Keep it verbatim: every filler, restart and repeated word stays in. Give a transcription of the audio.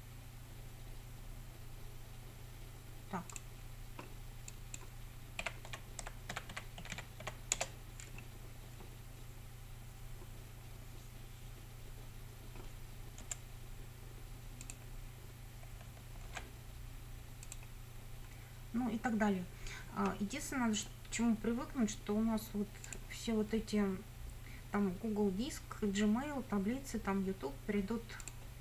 Так. Ну и так далее. Единственное, надо к чему привыкнуть, что у нас вот все вот эти там Google Диск, Gmail, таблицы, там YouTube придут